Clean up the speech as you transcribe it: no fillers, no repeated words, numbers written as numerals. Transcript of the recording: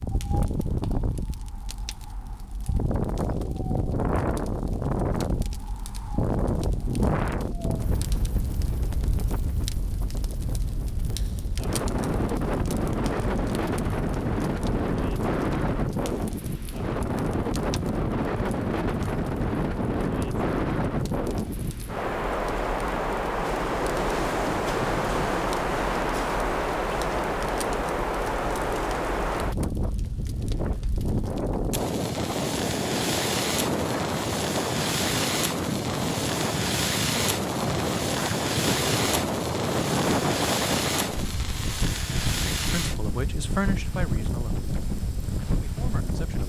Which is furnished by reason alone. The former conception of